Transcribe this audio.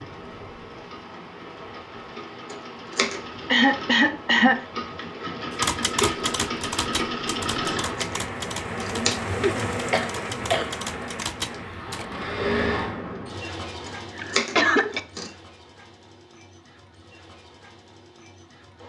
(no speech)